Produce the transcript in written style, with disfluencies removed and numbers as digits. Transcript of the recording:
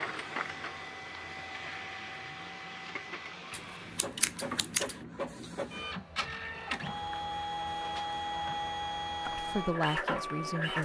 For the lackeys resume